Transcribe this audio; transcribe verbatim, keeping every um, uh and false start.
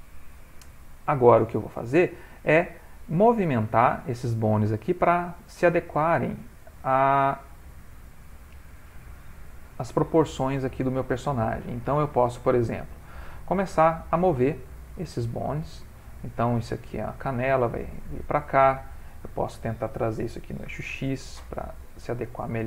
Agora o que eu vou fazer é movimentar esses bones aqui para se adequarem a as proporções aqui do meu personagem. Então eu posso, por exemplo, começar a mover esses bones. Então isso aqui é a canela, vai vir para cá. Eu posso tentar trazer isso aqui no eixo X para se adequar melhor